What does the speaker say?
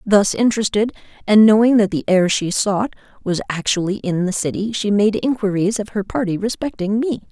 Thus interested, and knowing that the heir she sought was actually in the city, she made inquiries of her party respecting me.